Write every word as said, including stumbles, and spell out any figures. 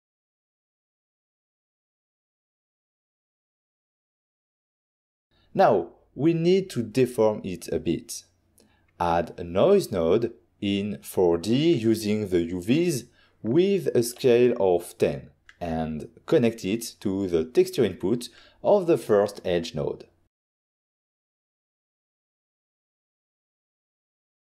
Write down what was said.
Now, we need to deform it a bit. Add a noise node in four D using the U Vs with a scale of ten and connect it to the texture input of the first edge node.